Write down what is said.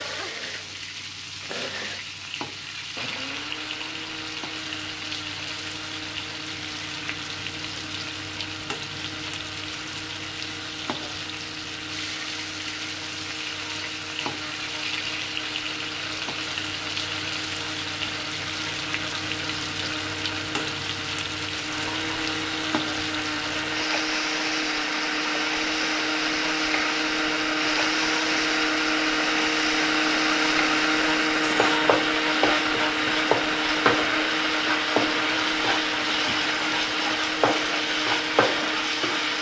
(no speech)